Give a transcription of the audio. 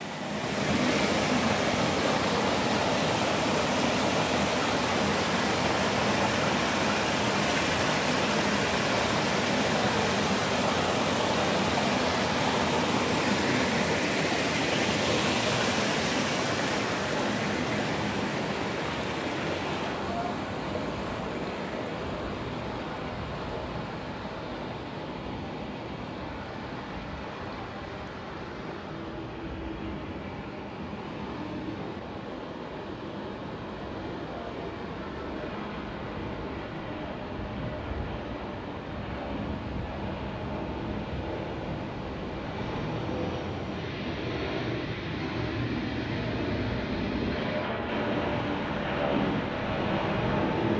(no speech)